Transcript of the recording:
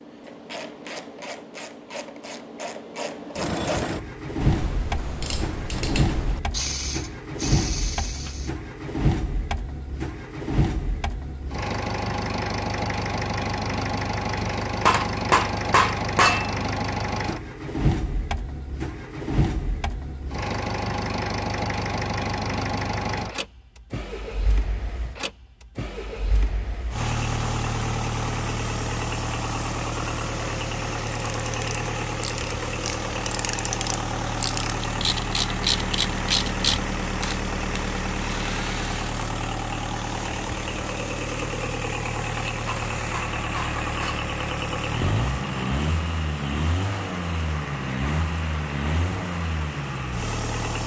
(no speech)